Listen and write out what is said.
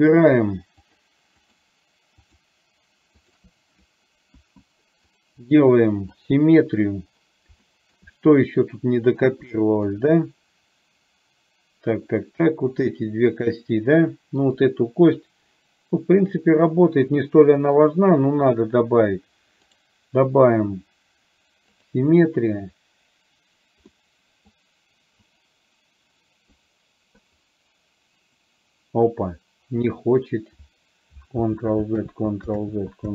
Выбираем делаем симметрию. Что еще тут не докопировалось, да? Так, вот эти две кости, да? Ну, вот эту кость, ну, в принципе, работает, не столь она важна, но надо добавить. Добавим симметрия. Опа, не хочет. Ctrl-Z, Ctrl-Z, Ctrl-Z.